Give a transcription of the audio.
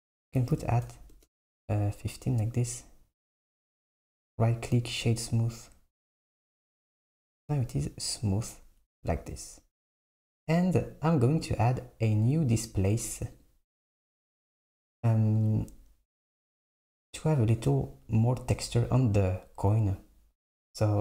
You can put at 15 like this. Right click, shade smooth. Now it is smooth like this. And I'm going to add a new displace to have a little more texture on the coin. So